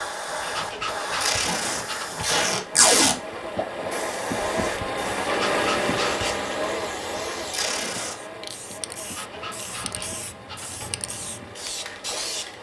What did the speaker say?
(no speech)